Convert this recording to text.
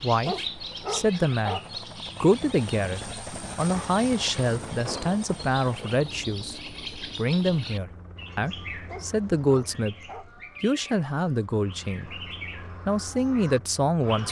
"Wife," said the man, "go to the garret. On the highest shelf there stands a pair of red shoes. Bring them here." "Sir," said the goldsmith, "you shall have the gold chain. Now sing me that song once